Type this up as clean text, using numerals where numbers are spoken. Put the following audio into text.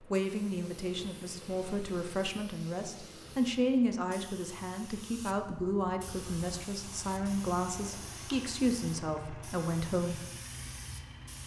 waving the invitation of Mrs. Morford to refreshment and rest, and shading his eyes with his hand to keep out the blue-eyed Clytemnestra's siren glances, he excused himself and went home.